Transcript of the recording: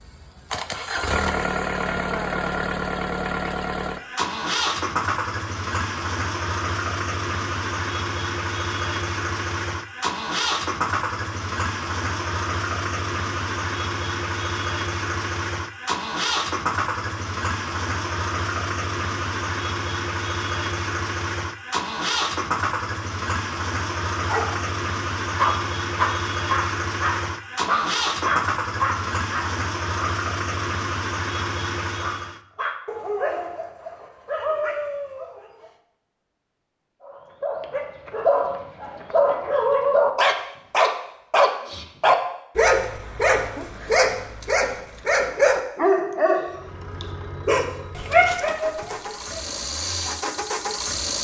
(no speech)